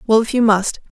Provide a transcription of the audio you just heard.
Well, if you must,